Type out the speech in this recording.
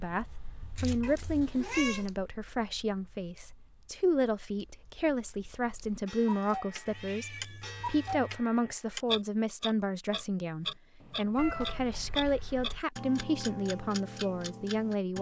bath hung in rippling confusion about her fresh young face. 2 little feet, carelessly thrust into blue morocco slippers, peeped out from amongst the folds of Miss Dunbar's dressing gown, and one coquettish scarlet heel tapped impatiently upon the floor as the young lady